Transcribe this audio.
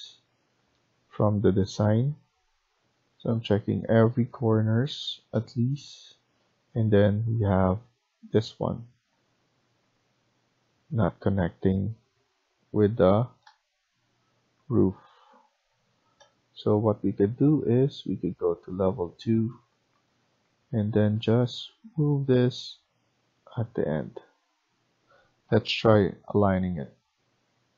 from the design. So I'm checking every corners at least, and then we have this one not connecting with the roof. So what we could do is we could go to level 2 and then just move this at the end. Let's try aligning it.